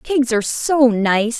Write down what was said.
Pigs are so nice.